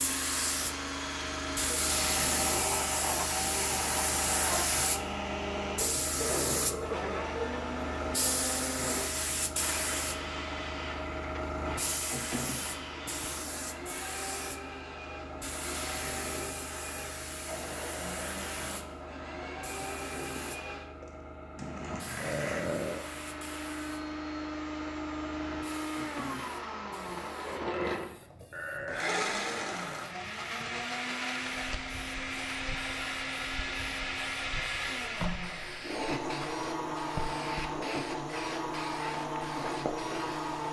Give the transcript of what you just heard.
(no speech)